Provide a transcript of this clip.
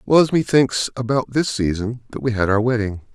Well, as methinks about this season that we had our wedding.